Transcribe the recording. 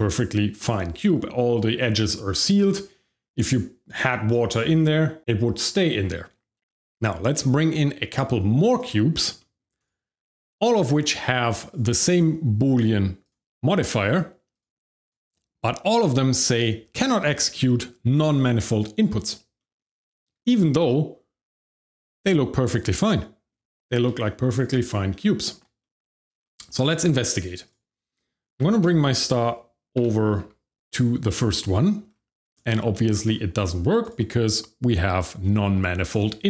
perfectly fine cube. All the edges are sealed. If you had water in there, it would stay in there. Now let's bring in a couple more cubes, all of which have the same Boolean modifier, but all of them say cannot execute non-manifold inputs, even though they look perfectly fine. They look like perfectly fine cubes. So let's investigate. I'm going to bring my star over to the first one. And obviously it doesn't work because we have non-manifold inputs.